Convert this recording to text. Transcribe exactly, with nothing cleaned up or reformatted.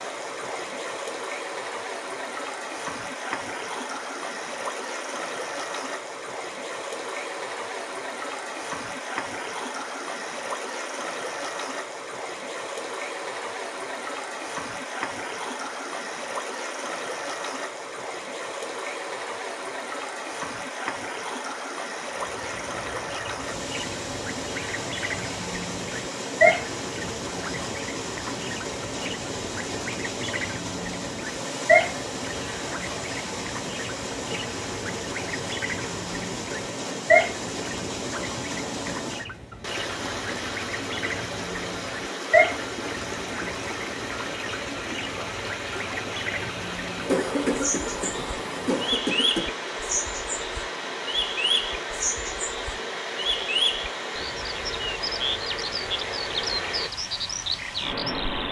(no speech)